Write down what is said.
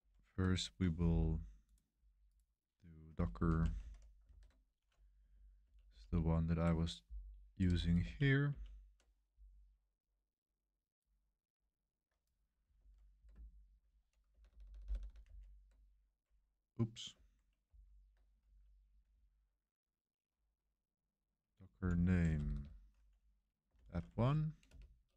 First, we will do Docker. It's the one that I was using here. Oops. Docker name. That one.